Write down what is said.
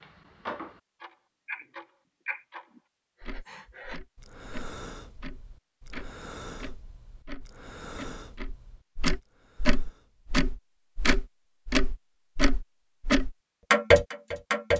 (no speech)